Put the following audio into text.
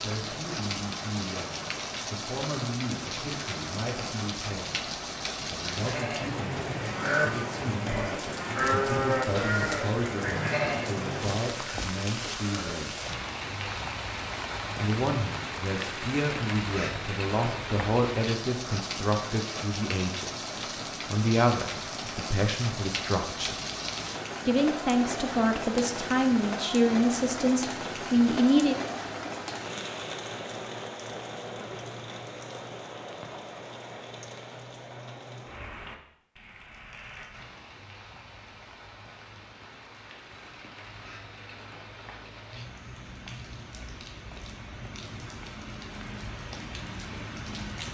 The former belief that history might be retained, but without repeating it, as it seems, the deepest budding historic event is the regard of man's free will. On the one hand, there's fear and regret for the loss of the whole edifice constructed through the ages. On the other, a passion for destruction. Giving thanks to God for this timely, cheering assistance, we immediately